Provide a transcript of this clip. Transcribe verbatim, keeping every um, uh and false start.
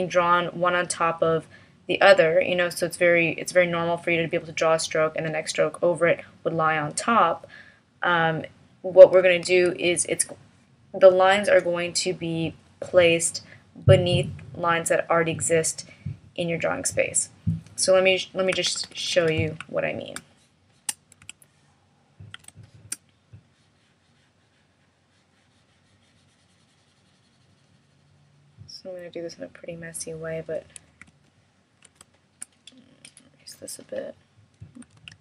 drawn one on top of the other, you know, so it's very it's very normal for you to be able to draw a stroke and the next stroke over it would lie on top. Um, what we're going to do is it's the lines are going to be placed beneath lines that already exist in your drawing space. So let me let me just show you what I mean. So I'm going to do this in a pretty messy way, but erase this a bit.